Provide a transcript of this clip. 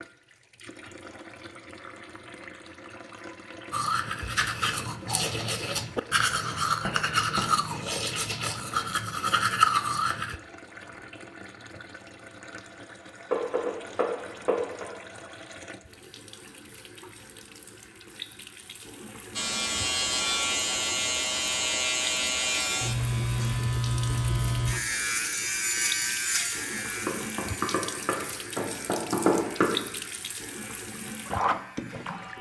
(no speech)